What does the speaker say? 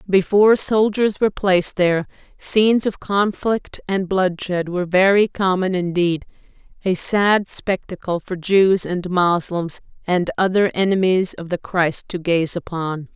Before soldiers were placed there, scenes of conflict and bloodshed were very common indeed, a sad spectacle for Jews and Muslims and other enemies of the Christ to gaze upon.